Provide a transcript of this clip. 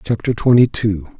Chapter 22.